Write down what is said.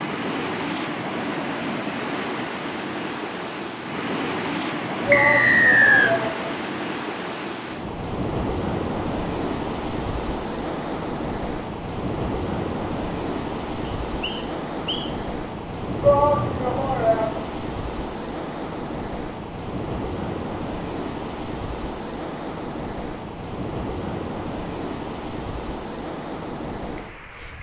(no speech)